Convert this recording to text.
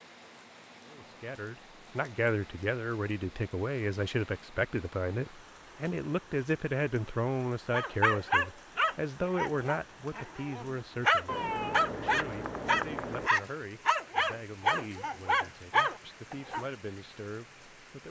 Scattered, not gathered together, ready to take away, as I should have expected to find it, and it looked as if it had been thrown aside carelessly, as though it were not what the thieves were asserting. Surely, if they left in a hurry, the bag of money would have been taken. The thieves might have been disturbed, but there